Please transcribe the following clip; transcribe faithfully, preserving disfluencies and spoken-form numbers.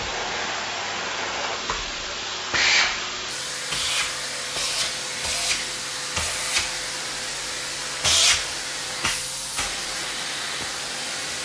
(no speech)